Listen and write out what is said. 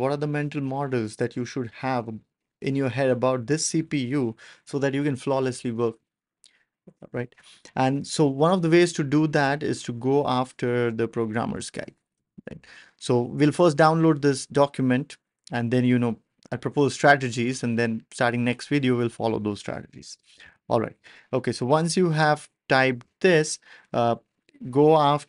What are the mental models that you should have in your head about this CPU so that you can flawlessly work, right? And so one of the ways to do that is to go after the programmer's guide, right? So we'll first download this document, and then, I propose strategies, and then starting next video, we'll follow those strategies. All right. Okay. So once you have typed this, go after